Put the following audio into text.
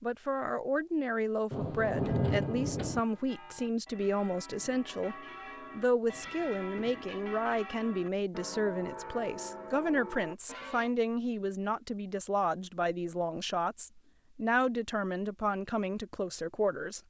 But for our ordinary loaf of bread, at least some wheat seems to be almost essential, though with skill in the making, rye can be made to serve in its place. Governor Prince, finding he was not to be dislodged by these long shots, now determined upon coming to closer quarters.